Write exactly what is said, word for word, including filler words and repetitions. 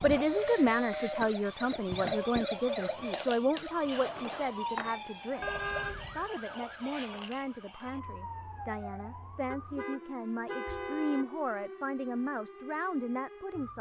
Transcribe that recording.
But it isn't good manners to tell your company what you're going to give them to eat, so I won't tell you what she said we could have to drink. Thought of it next morning and ran to the pantry. Diana, fancy if you can my extreme horror at finding a mouse drowned in that pudding sauce.